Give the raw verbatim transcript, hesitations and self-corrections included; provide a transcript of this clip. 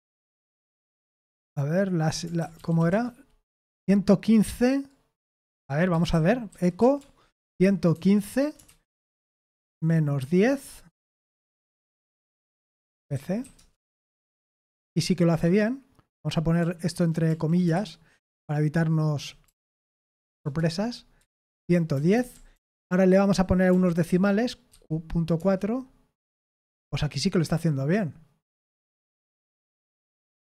A ver, las, la, ¿cómo era? ciento quince. A ver, vamos a ver. Eco. ciento quince. Menos diez. P C. Y sí que lo hace bien. Vamos a poner esto entre comillas para evitarnos sorpresas. ciento diez. Ahora le vamos a poner unos decimales. Q punto cuatro. Pues aquí sí que lo está haciendo bien.